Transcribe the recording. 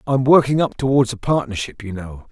I'm working up towards a partnership, you know.